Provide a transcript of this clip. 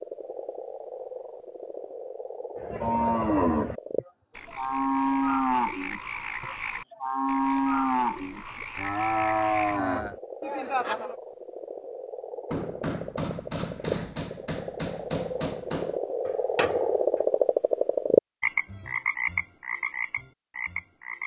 (no speech)